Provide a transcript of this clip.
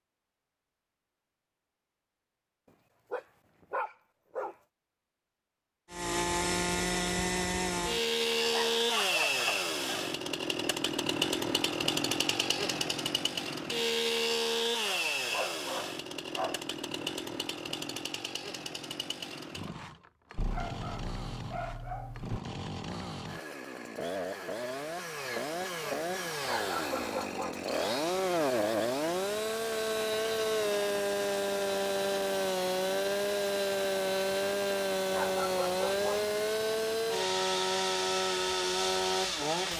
(no speech)